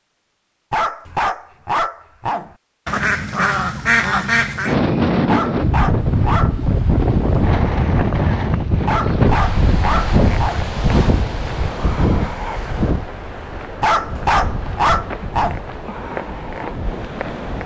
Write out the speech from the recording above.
(no speech)